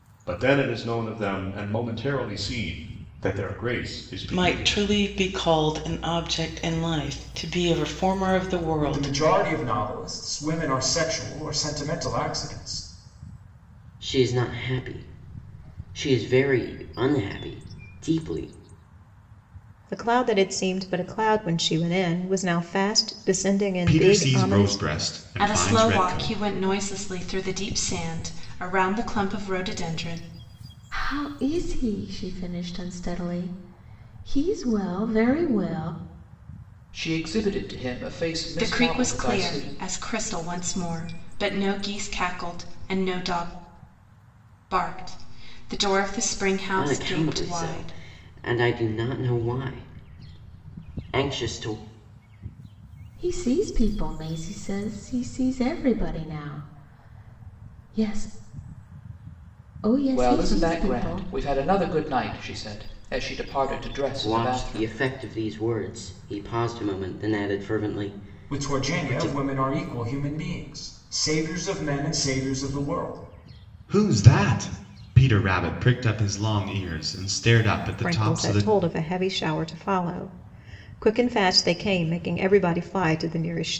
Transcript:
But then it is known of them, and momentarily seen, that their grace is might truly be called an object in life, to be a reformer of the world. The majority of novelists, women are sexual or sentimental accidents. She is not happy. She is very unhappy, deeply. The cloud that had seemed but a cloud when she went in was now fast descending in Peter big, sees Rosebreast and at a slow walk, he went noiselessly through the deep sand, around the clump of rhododendron. How is he? She finished unsteadily. He's well, very well. She exhibited to him a face. The creek was clear as crystal once more, but no geese cackled and no dog barked. The door of the spring house gaped wide. And I do not know why. Anxious to... He sees people, Maisie says. He sees everybody now. Yes. Oh, yes, well, isn't that grand? We've had another good night, she said, as she departed to dress in the bathroom. Watched the effect of these words. He paused a moment, then added fervently, with Turgenev, women are equal human beings, saviors of men and saviors of the world. Who's that? Peter Rabbit pricked up his long ears and stared up at the tops of the... told of a heavy shower to follow. Quick and fast they came, making everybody fly to the nearest